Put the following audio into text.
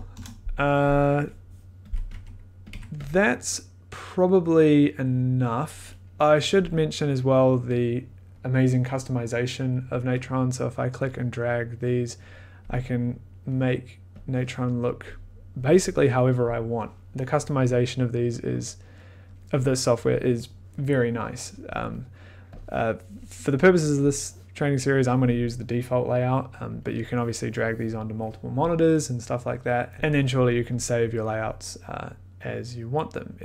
that's probably enough. I should mention as well the amazing customization of Natron. So if I click and drag these, I can make Natron look basically however I want. The customization of this software is very nice. For the purposes of this training series, I'm going to use the default layout, but you can obviously drag these onto multiple monitors and stuff like that, and then surely you can save your layouts as you want them.